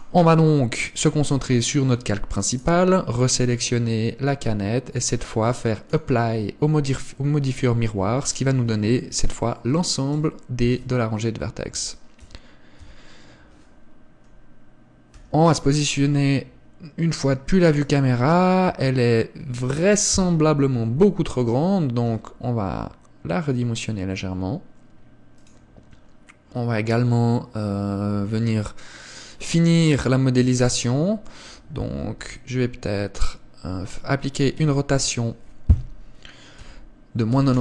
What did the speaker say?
On va donc se concentrer sur notre calque principal, resélectionner la canette et cette fois faire Apply au modifieur miroir, ce qui va nous donner cette fois l'ensemble de la rangée de vertex. On va se positionner une fois depuis la vue caméra, elle est vraisemblablement beaucoup trop grande, donc on va la redimensionner légèrement. On va également venir finir la modélisation, donc je vais peut-être appliquer une rotation de moins 90